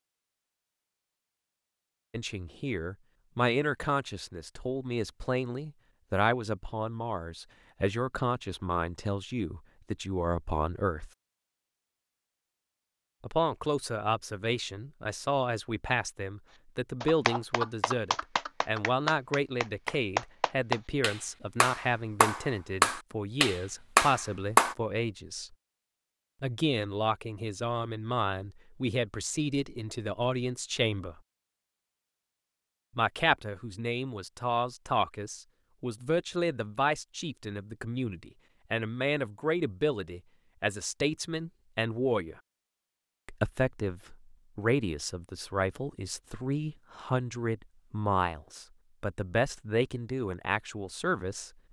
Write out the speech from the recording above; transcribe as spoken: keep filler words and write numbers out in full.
Here, my inner consciousness told me as plainly that I was upon Mars as your conscious mind tells you that you are upon Earth. Upon closer observation, I saw as we passed them that the buildings were deserted, and while not greatly decayed, had the appearance of not having been tenanted for years, possibly for ages. Again locking his arm in mine, we had proceeded into the audience chamber. My captor, whose name was Tars Tarkas, was virtually the vice chieftain of the community, and a man of great ability as a statesman and warrior. Effective radius of this rifle is three hundred miles, but the best they can do in actual service